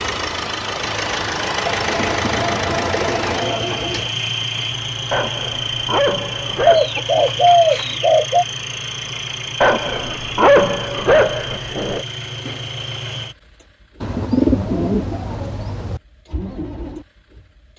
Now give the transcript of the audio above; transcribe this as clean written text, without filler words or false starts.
(no speech)